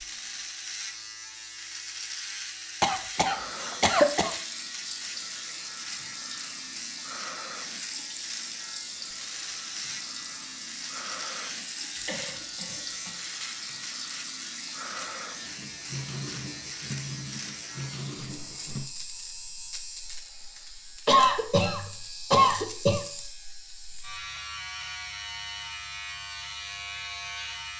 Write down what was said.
(no speech)